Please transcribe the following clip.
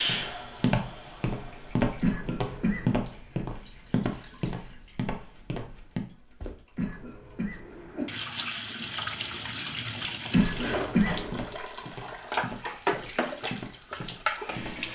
(no speech)